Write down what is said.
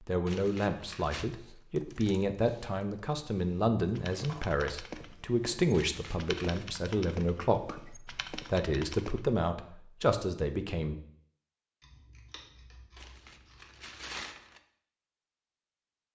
There were no lamps lighted, it being at that time the custom in London, as in Paris, to extinguish the public lamps at 11 o'clock, that is, to put them out just as they became